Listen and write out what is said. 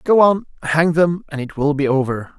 Go on, hang them, and it will be over.